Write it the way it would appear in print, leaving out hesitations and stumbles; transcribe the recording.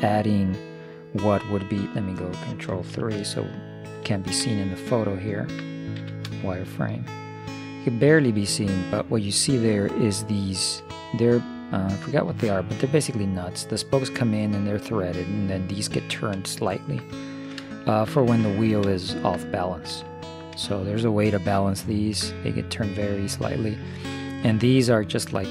adding what would be, let me go Control 3 so it can be seen in the photo here, wireframe. It can barely be seen, but what you see there is these, they're, I forgot what they are, but they're basically nuts. The spokes come in and they're threaded, and then these get turned slightly for when the wheel is off balance. So there's a way to balance these. They get turned very slightly. And these are just like